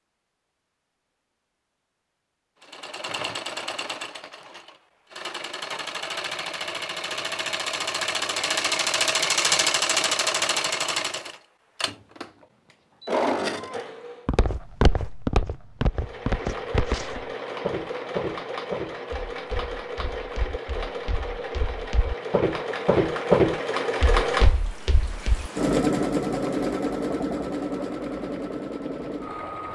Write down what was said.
(no speech)